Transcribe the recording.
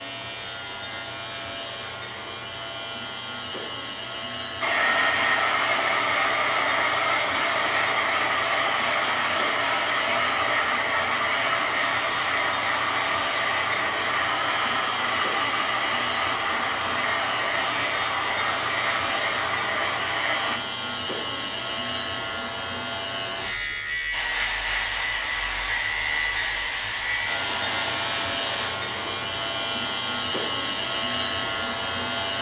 (no speech)